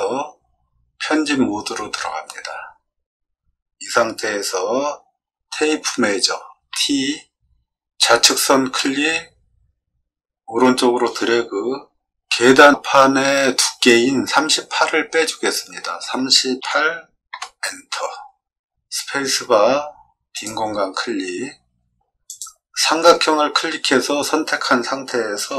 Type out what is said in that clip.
편집 모드로 들어갑니다. 이 상태에서 테이프 메저 T 좌측선 클릭 오른쪽으로 드래그 계단판의 두께인 38을 빼주겠습니다. 38 엔터 스페이스바 빈 공간 클릭 삼각형을 클릭해서 선택한 상태에서